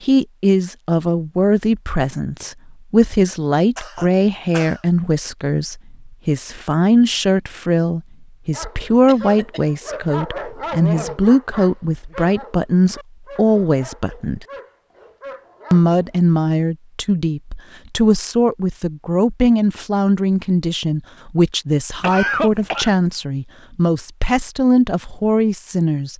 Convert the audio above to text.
He is of a worthy presence, with his light grey hair and whiskers, his fine shirt frill, his pure white waistcoat, and his blue coat with bright buttons always buttoned. Mud and mire too deep to assort with the groping and floundering condition which this High Court of Chancery, most pestilent of hoary sinners,